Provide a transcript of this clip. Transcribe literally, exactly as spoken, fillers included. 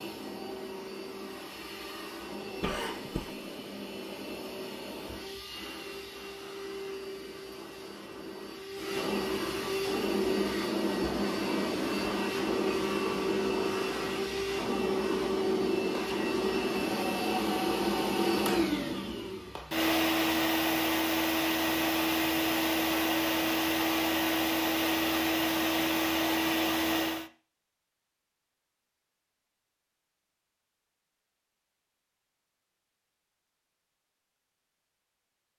(no speech)